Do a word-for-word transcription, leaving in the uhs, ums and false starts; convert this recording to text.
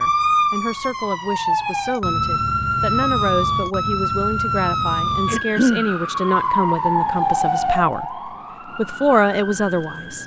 and her circle of wishes was so limited that none arose but what he was willing to gratify, and scarce any which did not come within the compass of his power. With Flora it was otherwise.